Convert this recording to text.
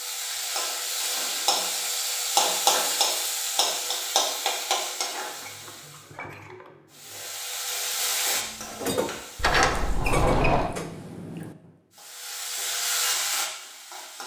(no speech)